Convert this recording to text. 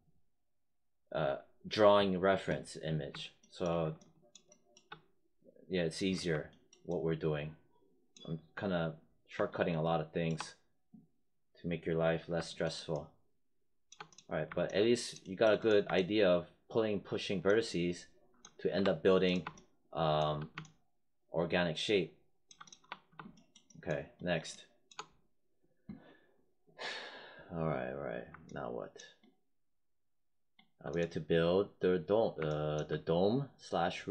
drawing reference image. So yeah, it's easier what we're doing. I'm kind of shortcutting a lot of things to make your life less stressful. Alright, but at least you got a good idea of pushing vertices to end up building organic shape. Okay, next. Alright, now what? We have to build the dome /